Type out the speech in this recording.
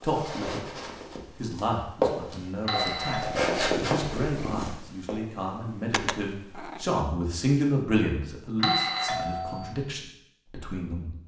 Talk to me. His laugh was like a nervous attack. His grey eyes, usually calm and meditative, shone with singular brilliance at the least sign of contradiction between them.